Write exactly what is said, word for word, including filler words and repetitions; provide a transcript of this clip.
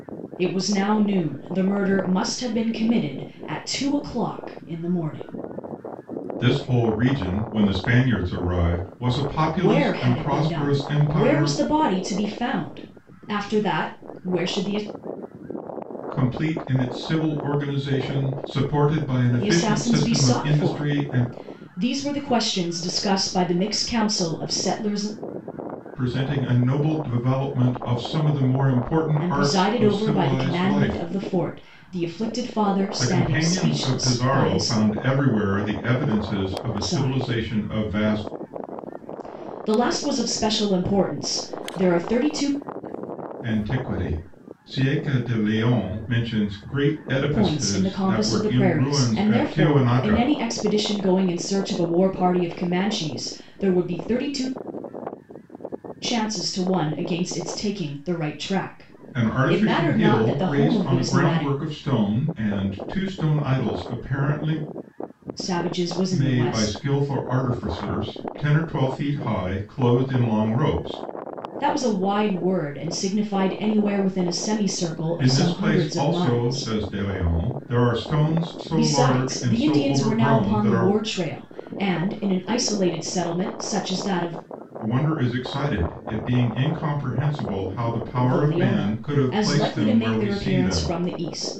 It was now noon. The murder must have been committed at two o'clock in the morning. This whole region, when the Spaniards arrived, was a populous and prosperous empire. Where was the body to be found? After that, where should the... Complete in its civil organization, supported by an efficient system of industry and... These were the questions discussed by the Mixed Council of Settlers... presenting a noble development of some of the more important and parts presided of over by the commandant life. Of the fort, the afflicted father standing speechless. The companions of Pizarro found everywhere the evidences of a civilization of vast... The last was of special importance. There are thirty-two... Antiquity. Cieca de Leon mentions great edifices in the compass that were of the prairies, and therefore, in any expedition going in search of a war party of Comanches, there would be thirty-two chances to one against its taking the right track. An artificial hill raised on the groundwork of stone, and two stone idols apparently Savages was in made the west. by skillful artificers, ten or twelve feet high, clothed in long robes. That was a wide word, and signified anywhere within a semicircle of some hundreds of miles. In this place also, says De Leon, there are stones so Besides, large and the Indians so were now upon the war trail, and in an isolated settlement such as that of... Wonder is excited, it being incomprehensible how the power of man could have placed them where we see them. As likely to make their appearance from the east.